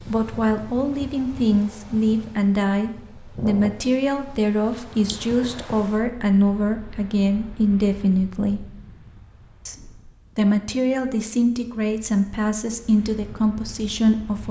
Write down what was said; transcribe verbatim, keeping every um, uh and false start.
But while all living things live and die, the material thereof is used over and over again indefinitely. The material disintegrates and passes into the composition of